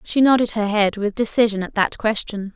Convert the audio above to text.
She nodded her head with decision at that question.